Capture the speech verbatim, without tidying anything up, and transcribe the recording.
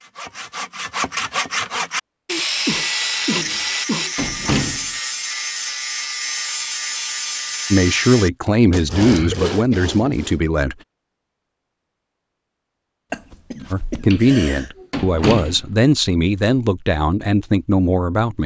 May surely claim his dues, but when there's money to be lent. Convenient. Who I was, then see me, then look down and think no more about me.